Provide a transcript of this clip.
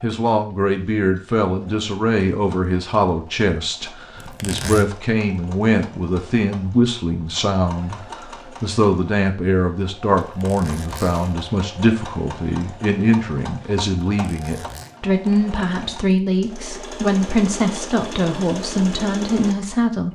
His long gray beard fell in disarray over his hollow chest. His breath came and went with a thin, whistling sound, as though the damp air of this dark morning found as much difficulty in entering as in leaving it. Ridden perhaps 3 leagues, when the princess stopped her horse and turned in her saddle.